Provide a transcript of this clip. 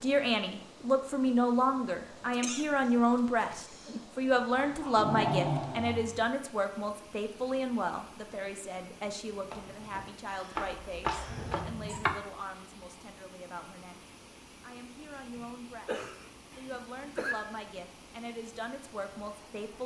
Dear Annie, look for me no longer. I am here on your own breast. For you have learned to love my gift, and it has done its work most faithfully and well, the fairy said as she looked into the happy child's bright face and laid her little arms most tenderly about her neck. I am here on your own breast. For you have learned to love my gift, and it has done its work most faithfully